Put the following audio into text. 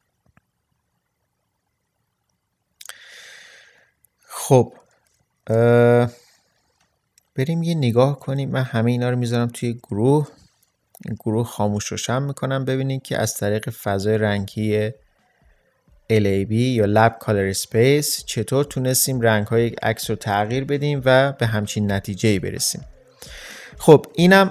خب بریم یه نگاه کنیم. من همه اینا رو میذارم توی گروه خاموش روشن میکنم. ببینید که از طریق فضای رنگی LAB یا لب کالر اسپیس چطور تونستیم رنگ‌های عکس رو تغییر بدیم و به همچین نتیجه‌ای برسیم. خب اینم